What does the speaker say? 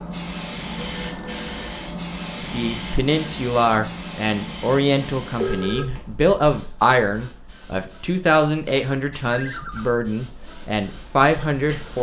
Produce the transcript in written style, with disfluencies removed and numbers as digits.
The Peninsular and Oriental Company, built of iron of 2,800 tons burden and 500